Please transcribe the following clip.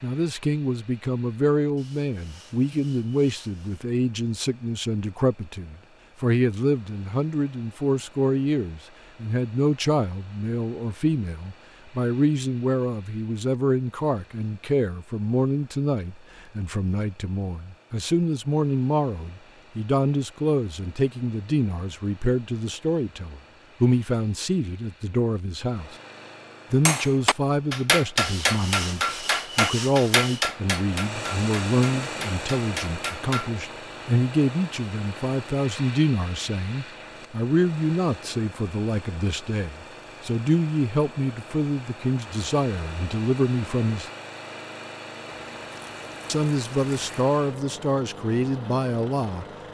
Now this king was become a very old man, weakened and wasted with age and sickness and decrepitude, for he had lived 180 years, and had no child, male or female, by reason whereof he was ever in cark and care from morning to night, and from night to morn. As soon as morning morrowed, he donned his clothes, and taking the dinars repaired to the storyteller, whom he found seated at the door of his house. Then he chose 5 of the best of his Mamelukes, who could all write and read, and were learned, intelligent, accomplished, and he gave each of them 5,000 dinars, saying, I reared you not save for the like of this day. So do ye help me to further the king's desire, and deliver me from his... The sun is but a star of the stars created by Allah,